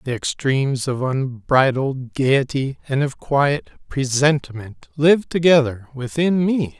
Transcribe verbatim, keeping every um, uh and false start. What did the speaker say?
The extremes of unbridled gaiety and of quiet presentiment live together within me.